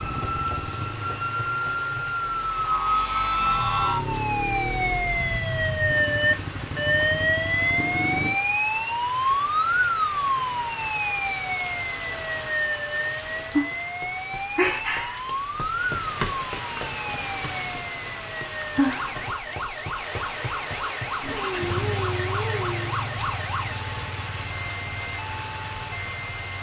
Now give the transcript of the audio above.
(no speech)